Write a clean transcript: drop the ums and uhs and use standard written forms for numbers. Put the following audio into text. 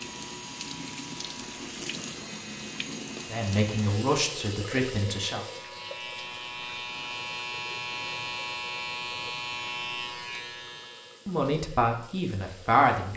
then making a rush to the drifting to shaft. Money to buy even a farthing